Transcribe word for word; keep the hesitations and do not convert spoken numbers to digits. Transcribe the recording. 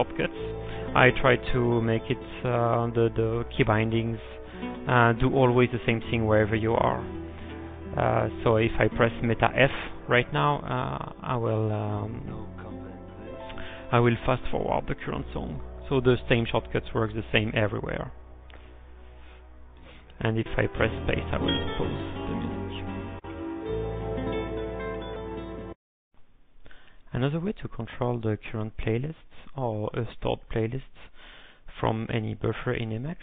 shortcuts. I try to make it uh, the, the key bindings uh, do always the same thing wherever you are. Uh, so if I press Meta F right now, uh, I will um, I will fast forward the current song. So the same shortcuts works the same everywhere. And if I press space, I will pause the music. Another way to control the current playlists or a stored playlist from any buffer in Emacs